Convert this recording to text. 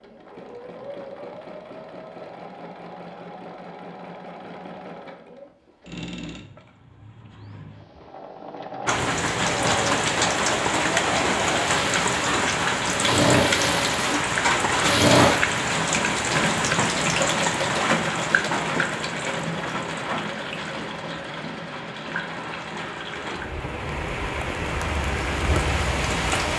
(no speech)